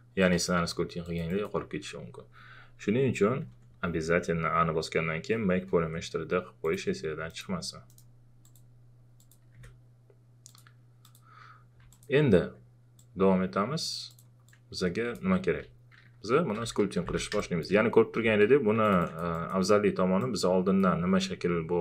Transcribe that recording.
ya'ni sizlarning skripting qilganinglar yo'qolib ketishi mumkin. Shuning uchun обязательно ani bosgandan keyin make polymer 3D qilib qo'yish esingizdan chiqmasin. Endi davom etamiz. Bizga nima kerak? Biz buni sculpting qilishni boshlaymiz. Ya'ni ko'rib turganingizdek, buni afzallik tomoni biz oldindan nima shakl bu